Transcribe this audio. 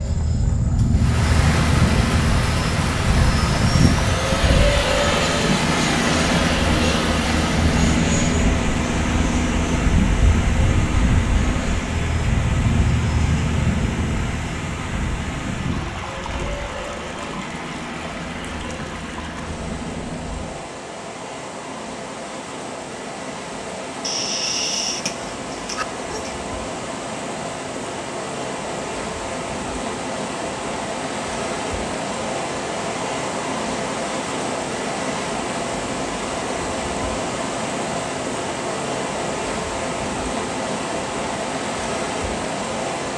(no speech)